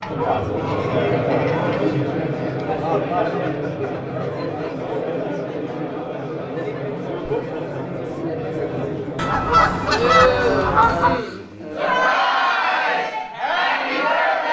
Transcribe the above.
(no speech)